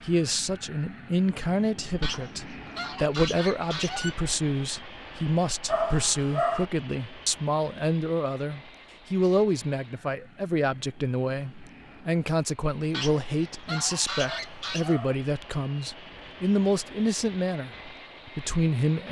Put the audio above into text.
He is such an incarnate hypocrite that whatever object he pursues, he must pursue crookedly. Small end or other, he will always magnify every object in the way, and consequently will hate and suspect everybody that comes, in the most innocent manner, between him